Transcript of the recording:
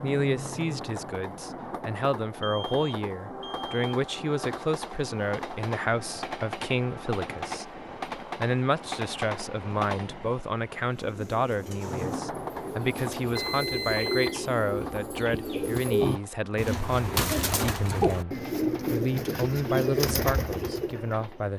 Neleus seized his goods and held them for a whole year, during which he was a close prisoner in the house of King Phylacus, and in much distress of mind, both on account of the daughter of Neleus, and because he was haunted by a great sorrow that dread Erinyes had laid upon him, deepened again, relieved only by little sparkles given off by the